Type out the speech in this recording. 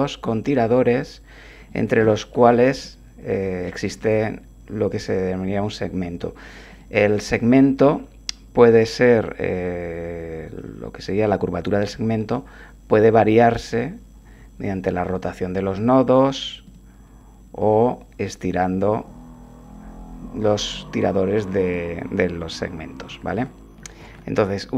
con tiradores, entre los cuales existe lo que se denomina un segmento. El segmento puede ser, lo que sería la curvatura del segmento, puede variarse mediante la rotación de los nodos o estirando los tiradores de los segmentos, ¿vale? Entonces,